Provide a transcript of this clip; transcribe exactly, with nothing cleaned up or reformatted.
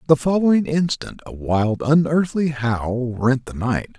The following instant a wild, unearthly howl rent the night.